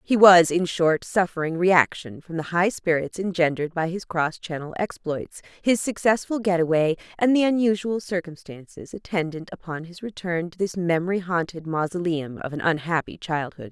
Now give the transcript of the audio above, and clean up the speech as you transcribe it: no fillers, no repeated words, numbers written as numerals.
He was, in short, suffering reaction from the high spirits engendered by his cross-channel exploits, his successful getaway, and the unusual circumstances attendant upon his return to this memory-haunted mausoleum of an unhappy childhood.